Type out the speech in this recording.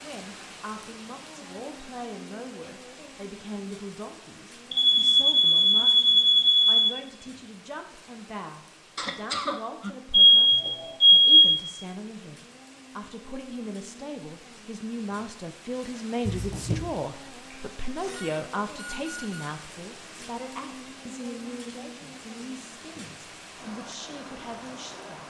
When, after months of all play and no work, they became little donkeys, he sold them on the marketplace. I'm going to teach you to jump and bow, to dance a waltz and a polka, and even to stand on your head. After putting him in a stable, his new master filled his manger with straw. But Pinocchio, after tasting a mouthful, started acting in new relations and new schemes, in which she could have no share.